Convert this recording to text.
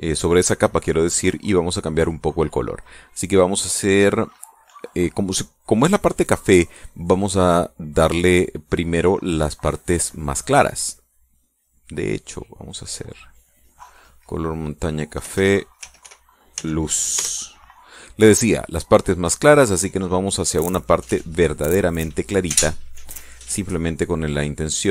sobre esa capa, quiero decir, y vamos a cambiar un poco el color. Así que vamos a hacer, como es la parte café, vamos a darle primero las partes más claras. De hecho, vamos a hacer color montaña café, luz. Le decía, las partes más claras, así que nos vamos hacia una parte verdaderamente clarita, simplemente con la intención